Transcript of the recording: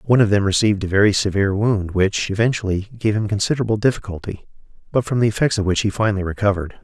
One of them received a very severe wound, which eventually gave him considerable difficulty, but from the effects of which he finally recovered.